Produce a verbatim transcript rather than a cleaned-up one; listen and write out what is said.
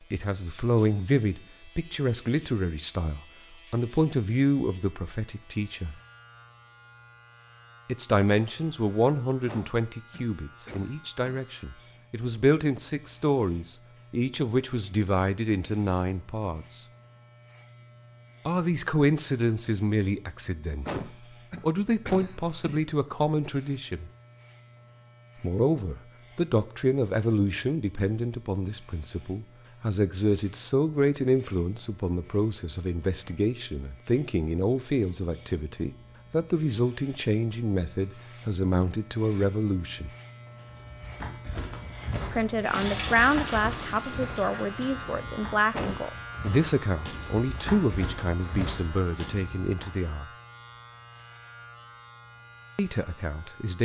It has the flowing, vivid, picturesque literary style and the point of view of the prophetic teacher. Its dimensions were one hundred twenty cubits in each direction. It was built in six stories, each of which was divided into nine parts. Are these coincidences merely accidental, or do they point possibly to a common tradition? Moreover, the doctrine of evolution dependent upon this principle has exerted so great an influence upon the process of investigation and thinking in all fields of activity that the resulting change in method has amounted to a revolution. Printed on the ground glass top of the store were these words in black and gold. In this account, only two of each kind of beast and bird are taken into the ark. The later account is